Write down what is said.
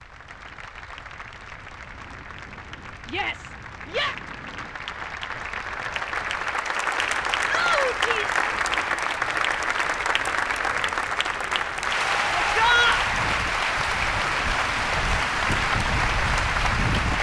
Yes! Yeah! Oh, jeez!